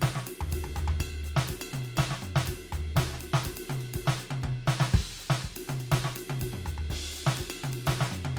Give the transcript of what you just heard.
(no speech)